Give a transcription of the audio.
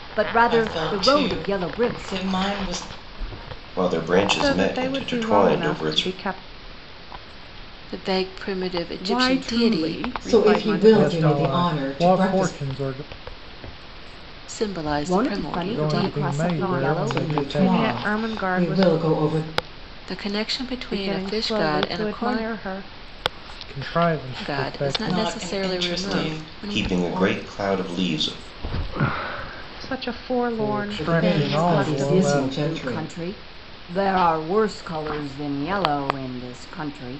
but rather the road of yellow bricks. That mine was... While their branches met and intertwined over its... The vague primitive Egyptian deity. So if you will give me the honor to breakfast... Symbolize the primordial deity. We will go over... The connection between a fish god and a corn god is not necessarily removed. Heaping a great cloud of leaves. Such a forlorn country. There are worse colors than yellow in this country.